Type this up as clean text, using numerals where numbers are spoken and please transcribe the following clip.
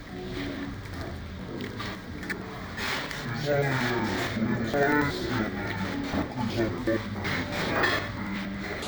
(no speech)